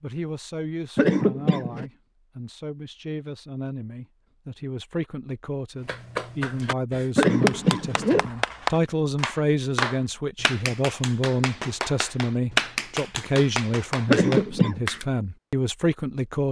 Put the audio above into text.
but he was so useful an ally and so mischievous an enemy that he was frequently courted even by those who most detested him. Titles and phrases against which he had often borne his testimony dropped occasionally from his lips and his pen. He was frequently courted